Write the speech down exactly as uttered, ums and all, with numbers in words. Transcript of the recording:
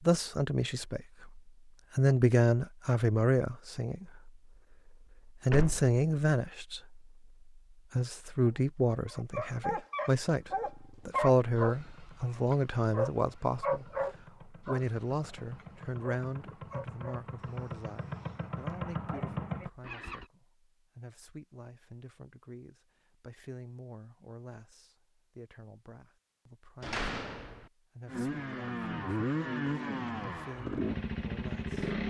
Thus unto me she spake, and then began Ave Maria singing, and in singing vanished, as through deep water something heavy, my sight, that followed her as long a time as it was possible. When it had lost her, turned round into the mark of more desire, and all make beautiful the primal circle, and have sweet life in different degrees, by feeling more or less the eternal breath of a primal circle, and have sweet life in different degrees, by feeling more or less